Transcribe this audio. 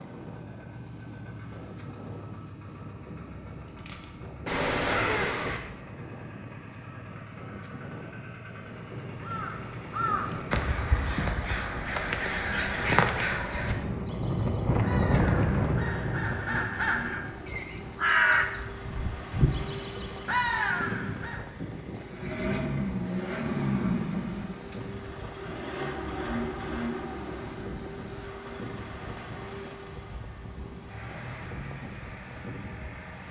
(no speech)